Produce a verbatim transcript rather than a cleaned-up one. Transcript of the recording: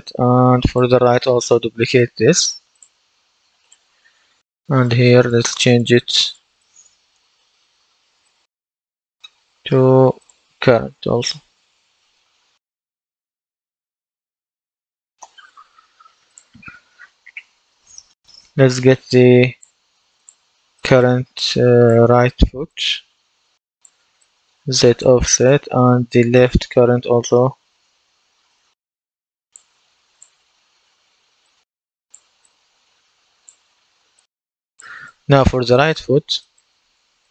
and for the right also duplicate this, and here let's change it to current also. Let's get the current uh, right foot Z offset and the left current also. Now for the right foot,